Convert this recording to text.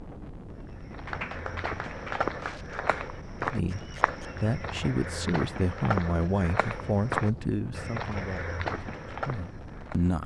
That she would seriously harm my wife if Florence went to something about not